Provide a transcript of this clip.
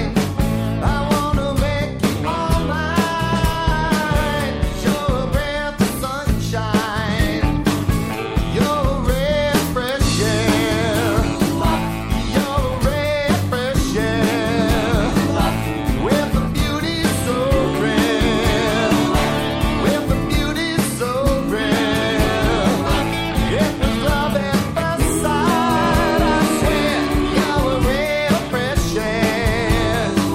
(no speech)